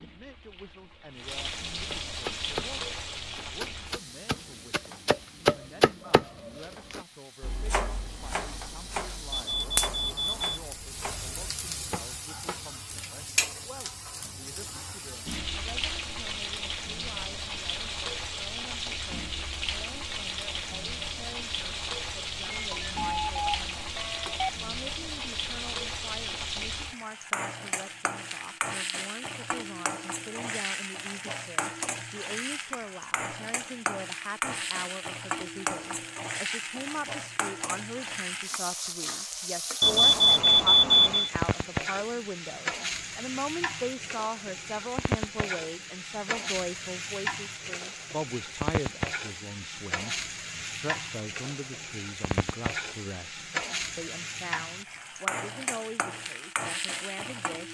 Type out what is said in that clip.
Nature whistles anywhere. What's the nature whistle? And then imagine you ever sat over a big fiery camping library with not noticed that the logs themselves whistle constantly. Well, here's a taxidermy. Marked back to resting the box with warm slippers on and sitting down in the easy chair. The Amy's were loud, preparing to enjoy the happiest hour of her busy day. As she came up the street on her return, she saw 3, yes 4 heads popping in and out of the parlor windows. In a moment they saw her, several hands were waved and several joyful voices screamed. Bob was tired after his long swim, stretched out under the trees on the grass to rest. And found, what isn't always the case, that her granted wish